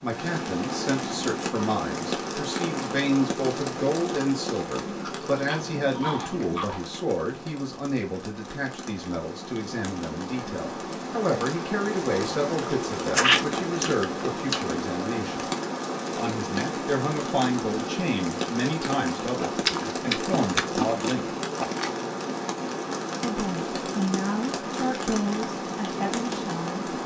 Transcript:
My captain, sent to search for mines, perceived veins both of gold and silver, but as he had no tool but his sword, he was unable to detach these metals to examine them in detail. However, he carried away several bits of them, which he reserved for future examination. On his neck there hung a fine gold chain, many times double, and formed of odd link. And now dark days, a heavy shower,